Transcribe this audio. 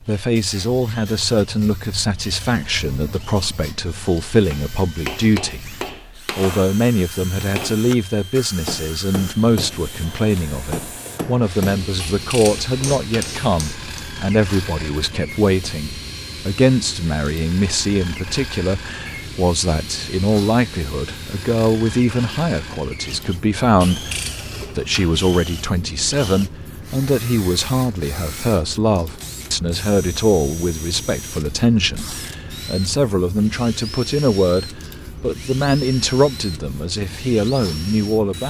Their faces all had a certain look of satisfaction at the prospect of fulfilling a public duty, although many of them had to leave their businesses and most were complaining of it. One of the members of the court had not yet come, and everybody was kept waiting. Against marrying Missy in particular was that, in all likelihood, a girl with even higher qualities could be found, that she was already 27, and that he was hardly her first love. Listeners heard it all with respectful attention, and several of them tried to put in a word, but the man interrupted them as if he alone knew all about it.